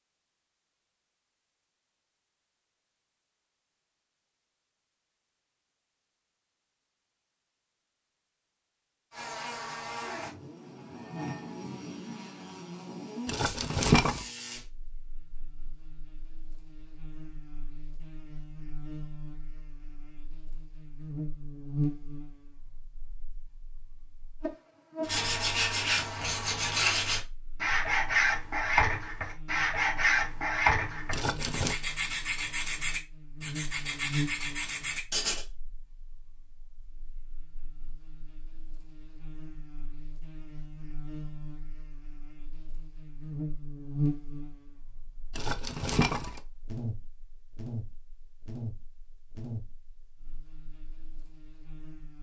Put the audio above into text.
(no speech)